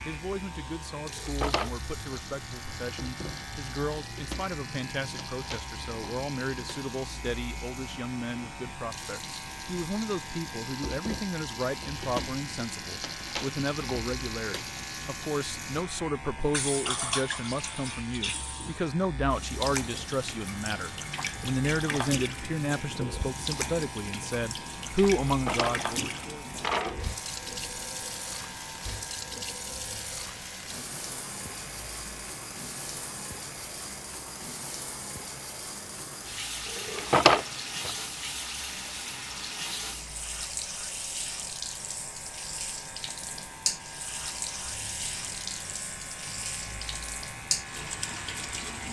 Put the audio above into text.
His boys went to good solid schools and were put to respectable professions. His girls, in spite of a fantastic protest or so, were all married to suitable, steady, oldish young men with good prospects. He was one of those people who do everything that is right and proper and sensible, with inevitable regularity. Of course, no sort of proposal or suggestion must come from you, because no doubt she already distrusts you in the matter. When the narrative was ended, Peer Napishtim spoke sympathetically and said, "Who among the gods will restore?"